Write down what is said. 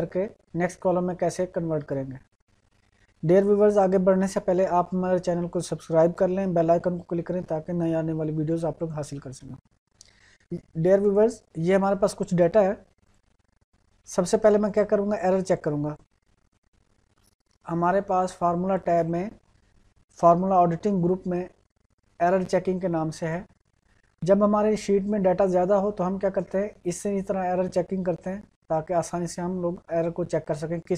के next column में कैसे कन्वर्ट करेंगे। डियर व्यूवर्स, आगे बढ़ने से पहले आप हमारे चैनल को सब्सक्राइब कर लें, बेल आइकन को क्लिक करें ताकि नई आने वाली वीडियोस आप लोग हासिल कर सकें। डियर व्यूवर्स, ये हमारे पास कुछ डाटा है। सबसे पहले मैं क्या करूँगा, एरर चेक करूँगा। हमारे पास फार्मूला टैब में फार्मूला ऑडिटिंग ग्रुप में एरर चेकिंग के नाम से है। जब हमारे शीट में डाटा ज़्यादा हो तो हम क्या करते हैं, इस तरह एरर चेकिंग करते हैं ताकि आसानी से हम लोग एरर को चेक कर सकें